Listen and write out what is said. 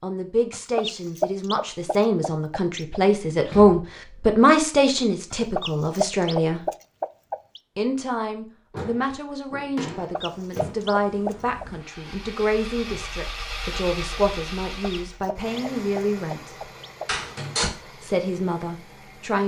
On the big stations, it is much the same as on the country places at home, but my station is typical of Australia. In time, the matter was arranged by the government's dividing the backcountry into grazing districts which all the squatters might use by paying a yearly rent, said his mother, trying